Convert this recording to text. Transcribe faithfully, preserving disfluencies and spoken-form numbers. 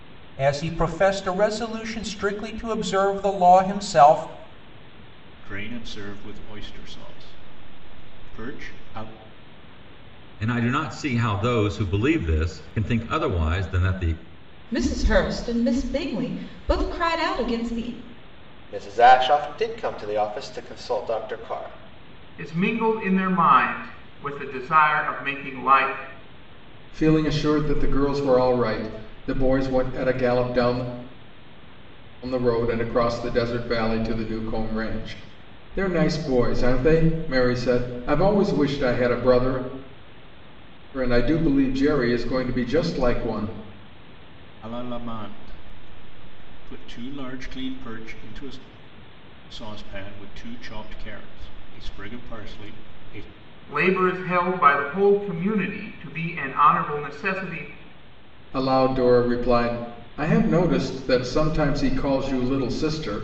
as he professed a resolution strictly to observe the law himself. Drain and serve with oyster sauce. Perch out. And I do not see how those who believe this can think otherwise than that the Missus Hurst and Miss Bingley both cried out against the Missus Ashcroft did come to the office to consult Doctor Carr. It's mingled in their minds with the desire of making life. Feeling assured that the girls were all right, the boys went at a gallop down on the road and across the desert valley to the Newcomb Ranch. They're nice boys, aren't they? Mary said. I've always wished I had a brother, and I do believe Jerry is going to be just like one. A la Lamont. Put two large clean perch into a saucepan with two chopped carrots, a sprig of parsley, a... Labor is held by the whole community to be an honorable necessity. Aloud, Dora replied, I have noticed that sometimes he calls you little sister.